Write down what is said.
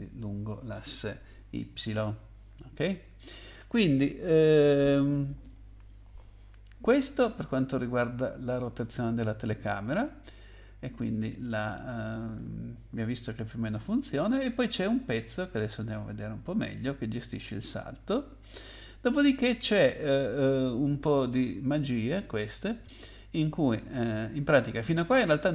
lungo l'asse y. Ok? Quindi questo per quanto riguarda la rotazione della telecamera, e quindi abbiamo visto che più o meno funziona, e poi c'è un pezzo che adesso andiamo a vedere un po' meglio, che gestisce il salto. Dopodiché c'è un po' di magie queste, in cui in pratica fino a qua in realtà